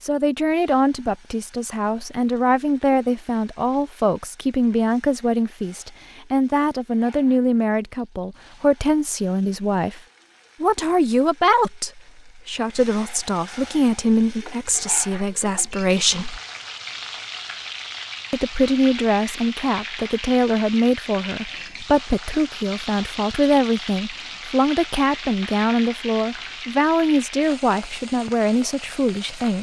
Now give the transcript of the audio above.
So they journeyed on to Baptista's house, and arriving there they found all folks keeping Bianca's wedding feast, and that of another newly married couple, Hortensio and his wife. "What are you about?" shouted Rostov, looking at him in an ecstasy of exasperation. The pretty new dress and cap that the tailor had made for her, but Petruchio found fault with everything, flung the cap and gown on the floor, vowing his dear wife should not wear any such foolish thing.